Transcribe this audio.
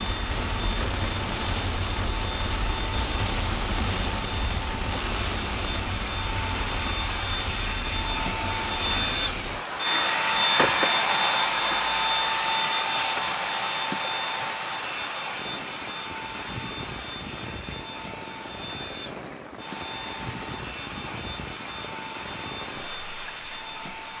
(no speech)